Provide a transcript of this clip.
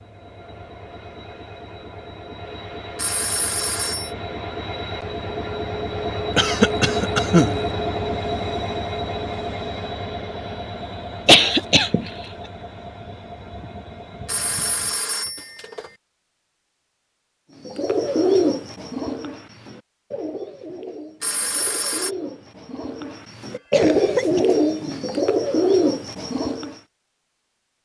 (no speech)